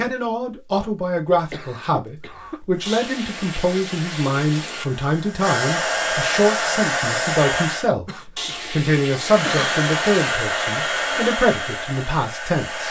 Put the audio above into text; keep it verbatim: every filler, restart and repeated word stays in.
had an odd autobiographical habit which led him to compose in his mind from time to time a short sentence about himself, containing a subject in the third person and a predicate in the past tense.